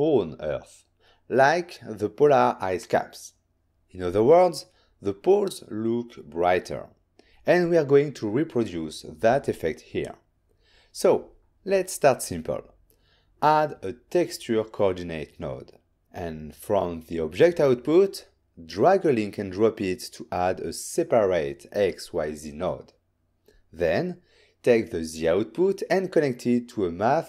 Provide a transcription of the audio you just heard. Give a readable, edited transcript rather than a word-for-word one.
on Earth, like the polar ice caps. In other words, the poles look brighter, and we are going to reproduce that effect here. So, let's start simple. Add a texture coordinate node, and from the object output, drag a link and drop it to add a separate XYZ node. Then, take the Z output and connect it to a math